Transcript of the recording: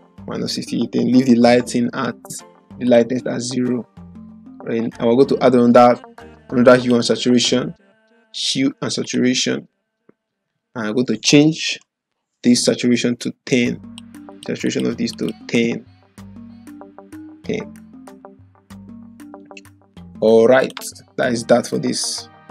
minus 68, then leave the lighting at the lightness at 0. Right? And we're going to add another hue and saturation, and I'm going to change this saturation to 10. Saturation of this to 10. Alright, that is that for this